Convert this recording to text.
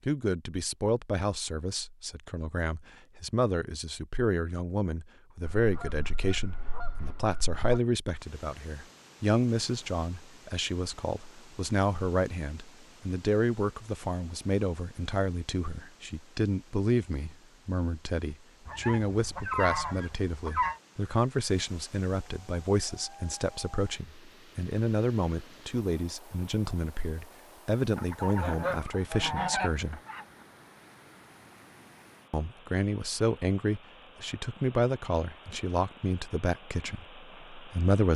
Too good to be spoilt by house service, said Colonel Graham. His mother is a superior young woman with a very good education, and the Platts are highly respected about here. Young Mrs. John, as she was called, was now her right hand, and the dairy work of the farm was made over entirely to her. She didn't believe me, murmured Teddy, chewing a wisp of grass meditatively. Their conversation was interrupted by voices and steps approaching, and in another moment 2 ladies and a gentleman appeared, evidently going home after a fishing excursion. Granny was so angry that she took me by the collar and she locked me into the back kitchen, and Mother was